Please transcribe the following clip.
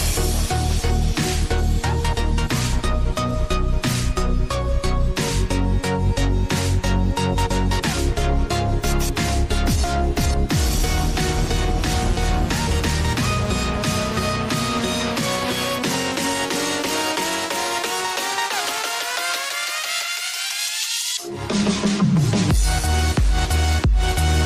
(no speech)